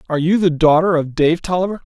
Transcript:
Are you the daughter of Dave Tolliver?